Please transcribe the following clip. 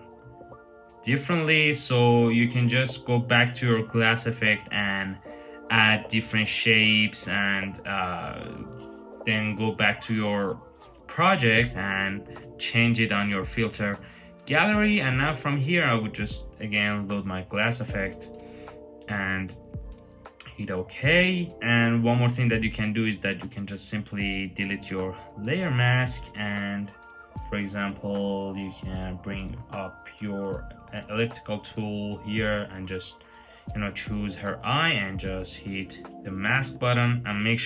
differently. So you can just go back to your glass effect and add different shapes, and then go back to your project and change it on your filter gallery. And now from here I would just again load my glass effect and hit OK. And one more thing that you can do is that you can just simply delete your layer mask, and for example you can bring up your elliptical tool here and just choose her eye and just hit the mask button and make